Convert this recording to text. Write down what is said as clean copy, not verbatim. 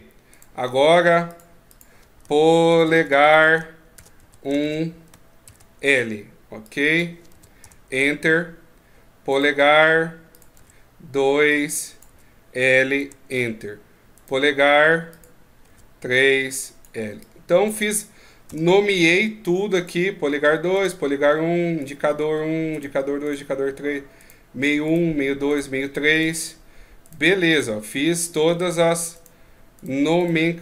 Agora, polegar 1L, ok? Enter. Polegar 2L, Enter. Polegar 3L. Então, nomeei tudo aqui, polegar 2, polegar 1, indicador 1, indicador 2, indicador 3, meio 1, meio 2, meio 3. Beleza, ó, fiz todas as nomenclaturas.